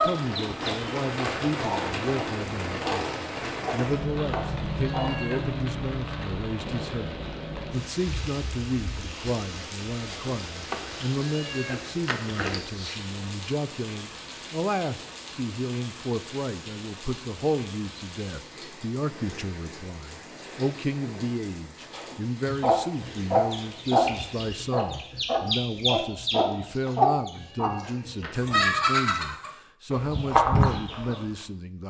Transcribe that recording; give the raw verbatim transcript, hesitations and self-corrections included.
Come therefore, while we sleep on and wherefore not. Nevertheless, he continued to open his mouth and raised his head, but ceased not to weep and cry with a loud cry, and lament with exceeding lamentation, and ejaculate, Alas, be healing forthright, I will put the whole youth to death. The archer replied, O king of the age, in very sooth we know that this is thy son, and thou wottest that we fail not with diligence in tending a stranger. So how much more with medicining thy